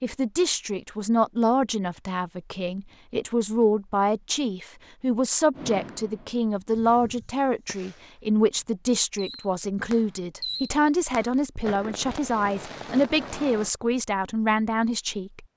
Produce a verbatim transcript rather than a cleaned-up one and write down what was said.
If the district was not large enough to have a king, it was ruled by a chief who was subject to the king of the larger territory in which the district was included. He turned his head on his pillow and shut his eyes, and a big tear was squeezed out and ran down his cheek.